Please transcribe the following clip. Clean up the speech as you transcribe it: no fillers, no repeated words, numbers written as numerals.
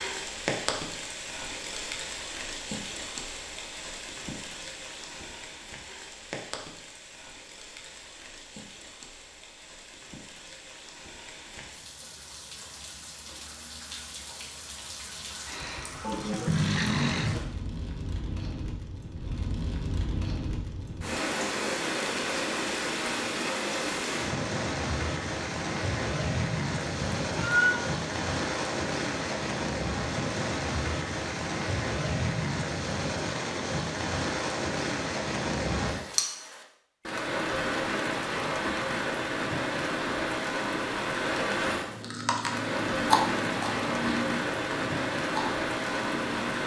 (no speech)